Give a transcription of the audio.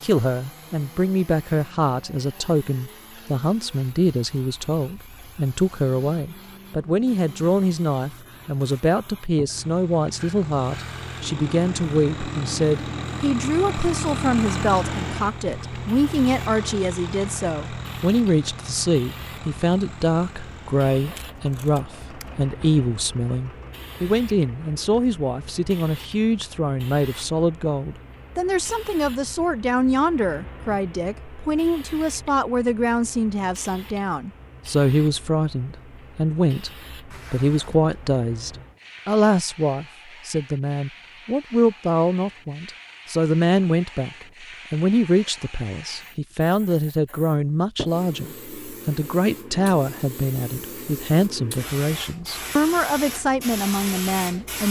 Kill her, and bring me back her heart as a token." The huntsman did as he was told, and took her away. But when he had drawn his knife, and was about to pierce Snow White's little heart, she began to weep, and said, "He drew a pistol from his belt and cocked it, winking at Archie as he did so." When he reached the sea, he found it dark, grey, and rough, and evil-smelling. He went in and saw his wife sitting on a huge throne made of solid gold. "Then there's something of the sort down yonder," cried Dick, pointing to a spot where the ground seemed to have sunk down. So he was frightened, and went, but he was quite dazed. "Alas, wife," said the man, "what wilt thou not want?" So the man went back, and when he reached the palace, he found that it had grown much larger, and a great tower had been added, with handsome decorations. Murmur of excitement among the men, and